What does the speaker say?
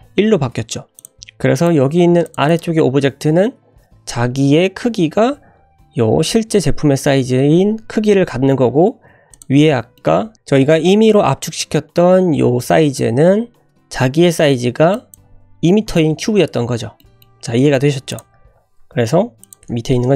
1로 바뀌었죠. 그래서 여기 있는 아래쪽의 오브젝트는 자기의 크기가 요 실제 제품의 사이즈인 크기를 갖는 거고, 위에 아까 저희가 임의로 압축시켰던 요 사이즈는 자기의 사이즈가 2m인 큐브였던 거죠. 자, 이해가 되셨죠? 그래서 밑에 있는 건